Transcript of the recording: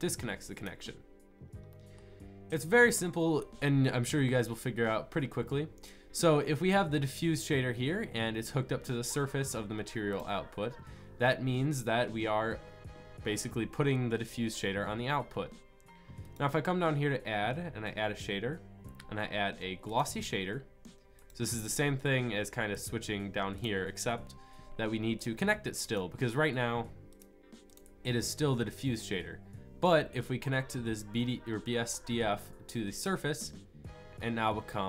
disconnects the connection. It's very simple, and I'm sure you guys will figure out pretty quickly. So if we have the diffuse shader here and it's hooked up to the surface of the material output, that means that we are basically putting the diffuse shader on the output. Now if I come down here to add, and I add a shader, and I add a glossy shader, so this is the same thing as kind of switching down here, except that we need to connect it still, because right now it is still the diffuse shader. But if we connect to this BSDF to the surface, and now become